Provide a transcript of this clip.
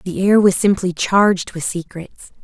The air was simply charged with secrets.